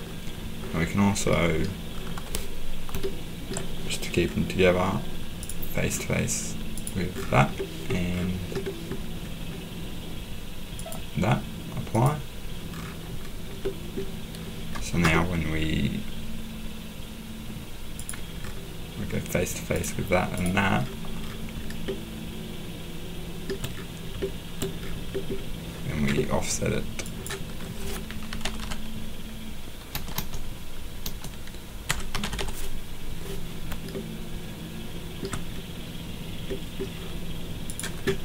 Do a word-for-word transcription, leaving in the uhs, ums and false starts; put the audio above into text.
And we can also, just to keep them together, face to face with that, and that, apply. So now when we, we go face to face with that and that, and we offset it,